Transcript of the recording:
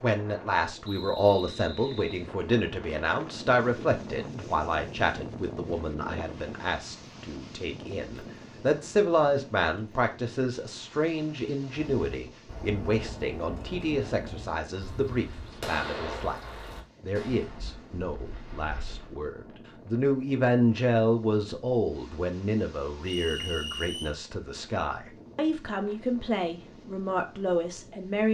When at last we were all assembled, waiting for dinner to be announced, I reflected, while I chatted with the woman I had been asked to take in, that civilized man practices a strange ingenuity in wasting on tedious exercises the brief span of his life. There is no last word. The new evangel was old when Nineveh reared her greatness to the sky. "Now you've come, you can play," remarked Lois, and Mary